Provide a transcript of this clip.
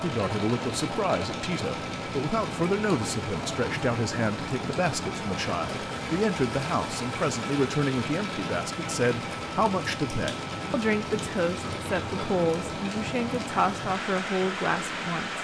He darted a look of surprise at Tito, but without further notice of him stretched out his hand to take the basket from the child. He entered the house, and presently returning with the empty basket, said, "How much to pay?" "I'll drink the toast except the holes," and Grushenka tossed off her whole glass at once.